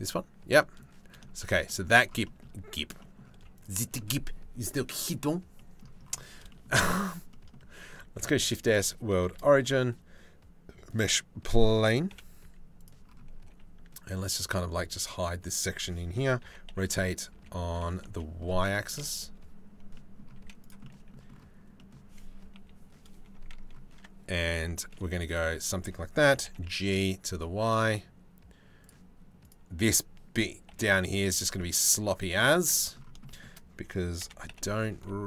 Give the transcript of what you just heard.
This one? Yep. It's okay. So that Gip. The Gip is the hidden. Let's go Shift S, World Origin, Mesh Plane. And let's just kind of like just hide this section in here. Rotate on the Y-axis. And we're going to go something like that. G to the Y. This bit down here is just going to be sloppy as, because I don't